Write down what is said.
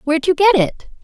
Where'd you get it?